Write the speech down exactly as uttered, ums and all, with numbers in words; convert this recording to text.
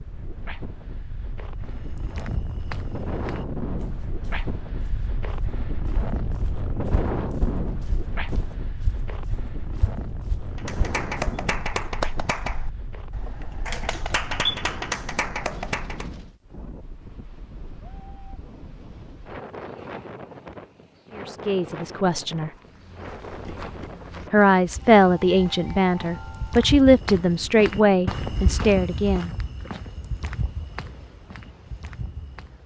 Gaze of his questioner. Her eyes fell at the ancient banter, but she lifted them straightway and stared again.